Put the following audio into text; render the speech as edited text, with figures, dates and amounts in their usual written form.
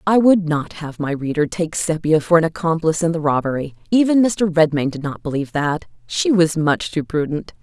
I would not have my reader take Sepia for an accomplice in the robbery. Even Mr. Redmain did not believe that. She was much too prudent.